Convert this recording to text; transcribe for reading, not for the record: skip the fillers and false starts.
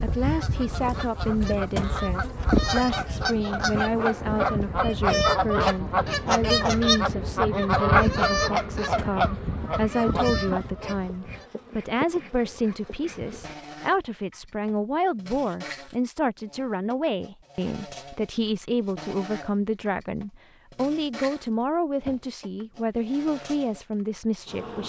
At last he sat up in bed and said, "Last spring, when I was out on a pleasure excursion, I was the means of saving the life of a fox's cub, as I told you at the time. But as it burst into pieces, out of it sprang a wild boar and started to run away. That he is able to overcome the dragon. Only go to morrow with him to see whether he will free us from this mischief which